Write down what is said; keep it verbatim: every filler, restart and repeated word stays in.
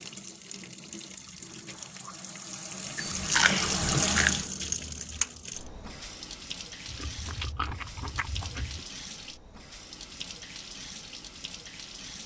(no speech)